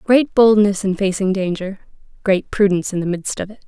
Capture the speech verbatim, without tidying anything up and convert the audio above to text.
Great boldness in facing danger, great prudence in the midst of it.